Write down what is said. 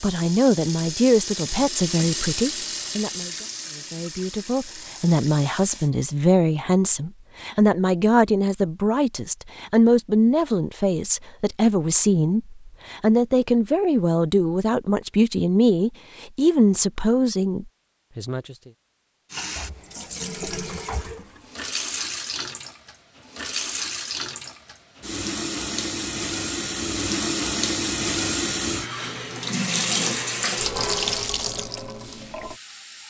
But I know that my dearest little pets are very pretty, and that my daughter is very beautiful, and that my husband is very handsome, and that my guardian has the brightest and most benevolent face that ever was seen, and that they can very well do without much beauty in me, even supposing... His Majesty...